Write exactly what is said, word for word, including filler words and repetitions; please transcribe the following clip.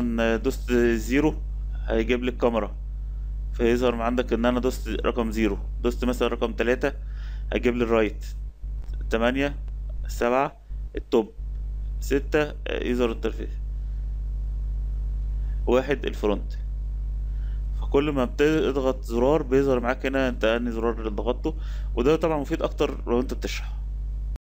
دوست زيرو هيجيب لي الكاميرا، فيظهر ما عندك ان انا دوست رقم زيرو. دوست مثلا رقم تلاتة هيجيب لي الرايت، تمانية سبعة التوب، ستة يظهر الترفيه، واحد الفرونت. فكل ما بتضغط زرار بيظهر معاك هنا انت انهي زرار اللي ضغطته، وده طبعا مفيد اكتر لو انت بتشرح.